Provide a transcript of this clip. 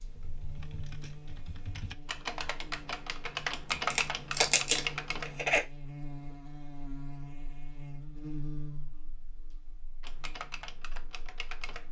(no speech)